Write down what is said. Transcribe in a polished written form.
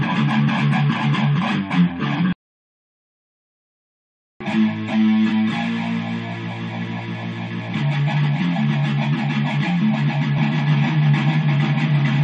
(no speech)